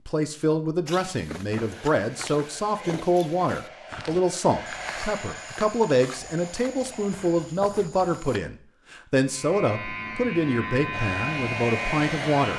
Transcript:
Place filled with a dressing made of bread soaked soft in cold water. A little salt, pepper, a couple of eggs, and a tablespoonful of melted butter put in. Then sew it up, put it into your bake pan with about a pint of water.